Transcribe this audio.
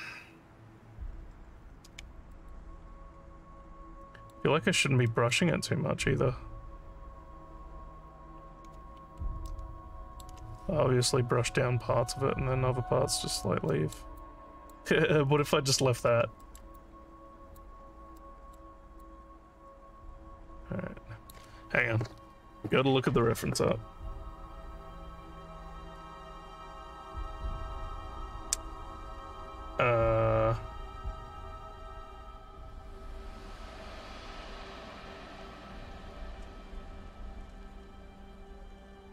I feel like I shouldn't be brushing it too much either. I obviously brush down parts of it and then other parts just like leave. What if I just left that? Alright. Hang on. Gotta look at the reference art.